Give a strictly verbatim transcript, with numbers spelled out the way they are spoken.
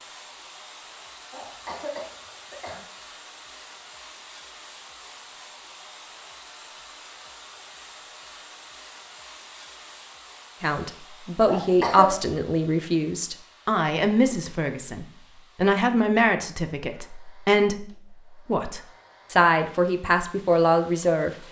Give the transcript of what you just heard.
Count, but he obstinately refused. I am Missus Ferguson, and I have my marriage certificate, and... what? Sighed, for he passed before La Reserve,